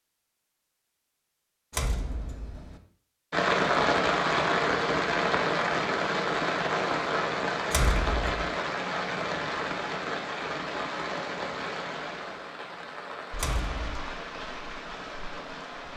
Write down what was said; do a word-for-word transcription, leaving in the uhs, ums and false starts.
(no speech)